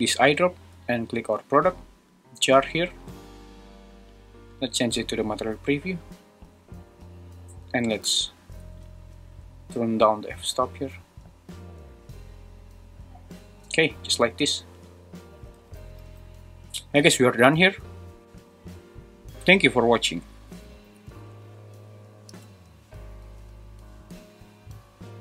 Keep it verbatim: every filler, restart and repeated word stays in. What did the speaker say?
is iDrop and click our product jar here. Let's change it to the material preview and let's turn down the f-stop here. Okay, just like this. I guess we are done here. Thank you for watching.